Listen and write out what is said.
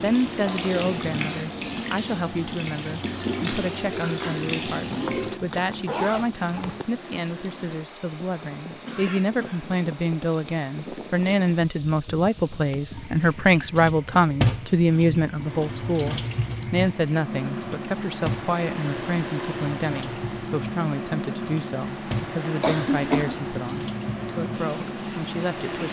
Then said the dear old grandmother, "I shall help you to remember," and put a check on this unruly part. With that, she drew out my tongue and snipped the end with her scissors till the blood ran. Daisy never complained of being dull again, for Nan invented most delightful plays, and her pranks rivaled Tommy's, to the amusement of the whole school. Nan said nothing, but kept herself quiet and refrained from tickling Demi, though strongly tempted to do so, because of the dignified airs he put on, till it broke, when she left it to